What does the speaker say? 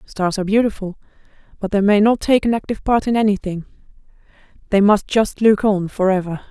Stars are beautiful, but they may not take an active part in anything. They must just look on forever